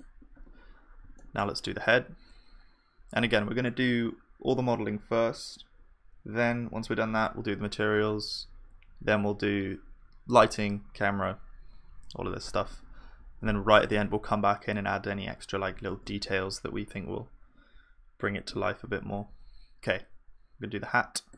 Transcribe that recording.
Now let's do the head. And again, we're going to do all the modeling first. Then once we've done that, we'll do the materials. Then we'll do lighting, camera, all of this stuff. And then right at the end, we'll come back in and add any extra like little details that we think will bring it to life a bit more. Okay, I'm going to do the hat.